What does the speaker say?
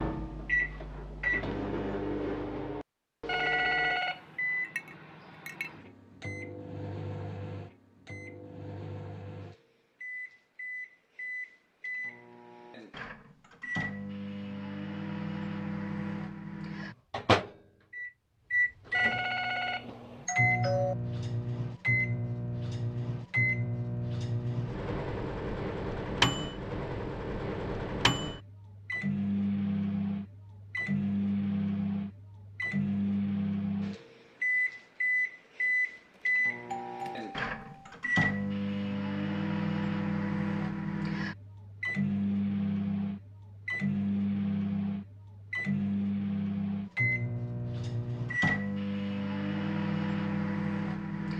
(no speech)